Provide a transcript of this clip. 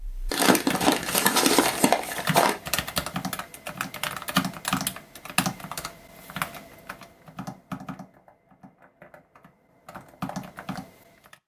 (no speech)